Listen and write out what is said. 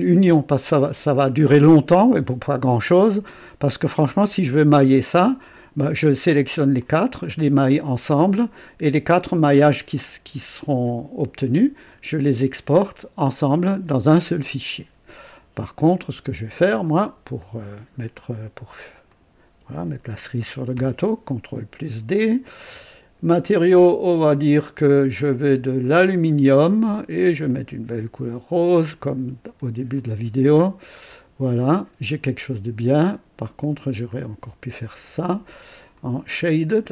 L'union, parce que ça va durer longtemps et pour pas grand-chose, parce que franchement, si je veux mailler ça, je sélectionne les 4, je les maille ensemble, et les 4 maillages qui seront obtenus, je les exporte ensemble dans un seul fichier. Par contre, ce que je vais faire, moi, pour mettre la cerise sur le gâteau, CTRL+D, matériaux, on va dire que je veux de l'aluminium, et je vais mettre une belle couleur rose, comme au début de la vidéo. Voilà, j'ai quelque chose de bien. Par contre, j'aurais encore pu faire ça en shaded.